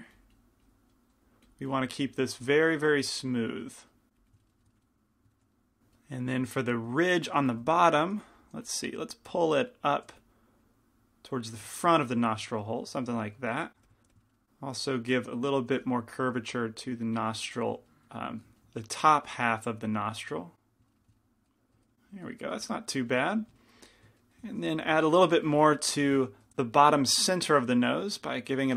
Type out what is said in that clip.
We want to keep this very, very smooth. And then for the ridge on the bottom, let's see, let's pull it up towards the front of the nostril hole, something like that. Also give a little bit more curvature to the nostril, the top half of the nostril. There we go, that's not too bad. And then add a little bit more to the bottom center of the nose by giving it